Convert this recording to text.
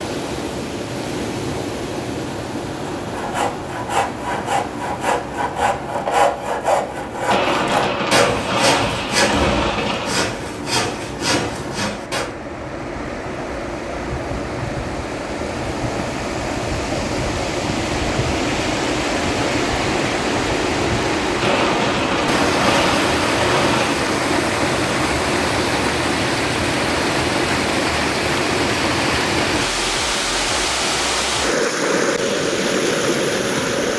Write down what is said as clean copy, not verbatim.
(no speech)